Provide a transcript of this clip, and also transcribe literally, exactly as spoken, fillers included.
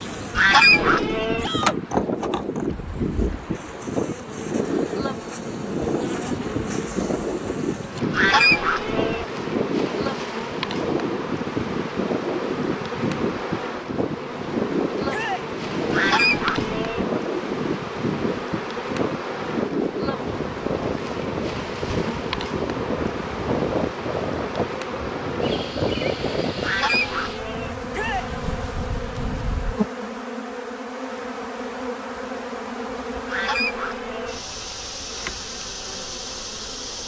(no speech)